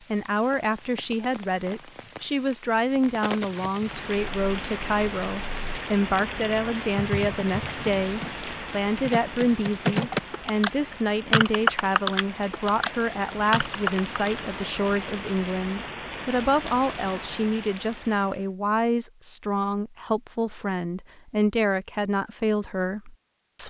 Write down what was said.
An hour after she had read it, she was driving down the long straight road to Cairo, embarked at Alexandria the next day, landed at Brindisi, and this night and day traveling had brought her at last within sight of the shores of England. But above all else, she needed just now a wise, strong, helpful friend, and Derek had not failed her.